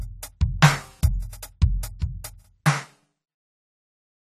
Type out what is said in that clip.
(no speech)